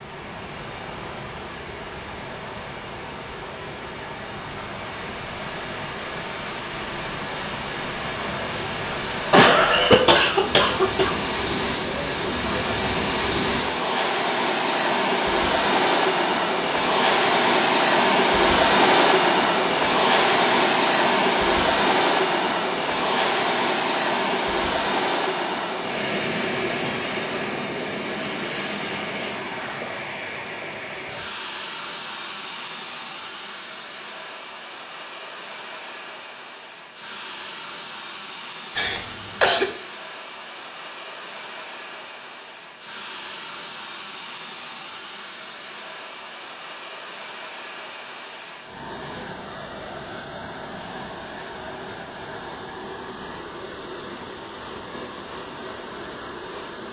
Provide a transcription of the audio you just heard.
(no speech)